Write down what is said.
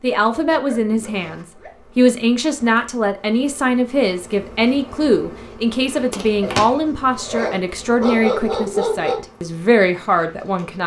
The alphabet was in his hands. He was anxious not to let any sign of his give any clue in case of its being all imposture and extraordinary quickness of sight. It is very hard that one cannot